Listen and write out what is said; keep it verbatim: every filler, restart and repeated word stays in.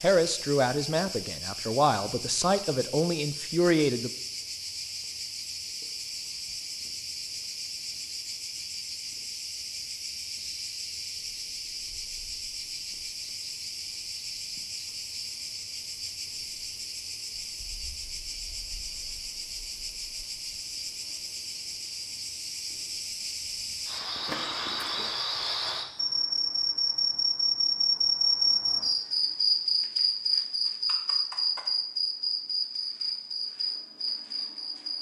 Harris drew out his map again after a while, but the sight of it only infuriated the...